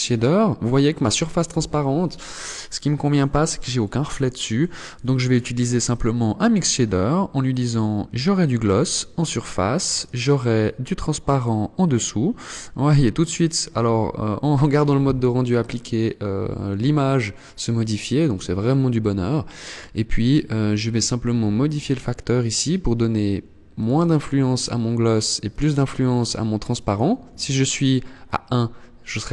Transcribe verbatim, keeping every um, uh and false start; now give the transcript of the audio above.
shader, vous voyez que ma surface transparente, ce qui me convient pas, c'est que j'ai aucun reflet dessus. Donc je vais utiliser simplement un mix shader en lui disant j'aurai du gloss en surface, j'aurai du transparent en dessous. Vous voyez tout de suite, alors euh, en regardant le mode de rendu appliqué, euh, l'image se modifier, donc c'est vraiment du bonheur. Et puis euh, je vais simplement modifier le facteur ici pour donner moins d'influence à mon gloss et plus d'influence à mon transparent. Si je suis à un, je serai